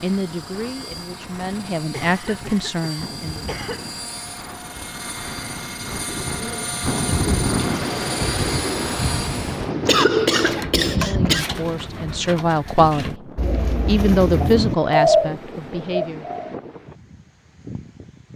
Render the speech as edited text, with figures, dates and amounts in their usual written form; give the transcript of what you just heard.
in the degree in which men have an active concern in the world. Enforced and servile quality, even though the physical aspect of behavior